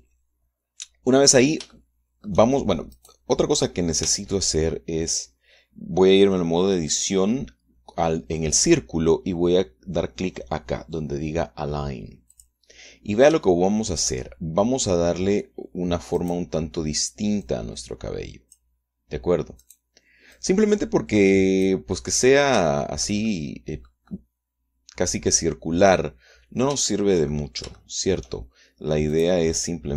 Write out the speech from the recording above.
una vez ahí, vamos, bueno, otra cosa que necesito hacer es, voy a irme al modo de edición en el círculo y voy a dar clic acá donde diga Align. Y vea lo que vamos a hacer. Vamos a darle una forma un tanto distinta a nuestro cabello. ¿De acuerdo? Simplemente porque, pues que sea así, casi que circular, no nos sirve de mucho, ¿cierto? La idea es simplemente